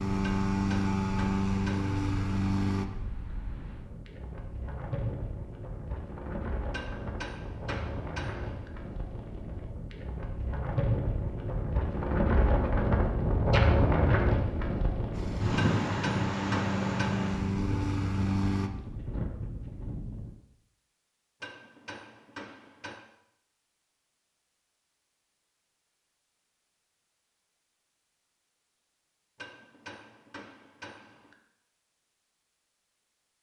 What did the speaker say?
(no speech)